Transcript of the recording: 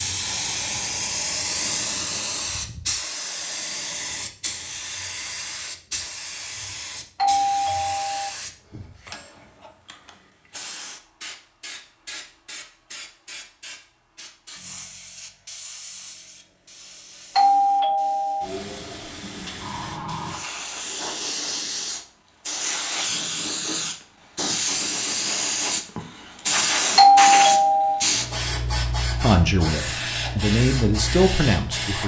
Conjure Whip, the name that is still pronounced with